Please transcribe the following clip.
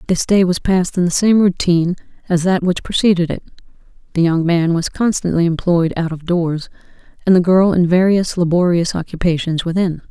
This day was passed in the same routine as that which preceded it. The young man was constantly employed out of doors, and the girl in various laborious occupations within.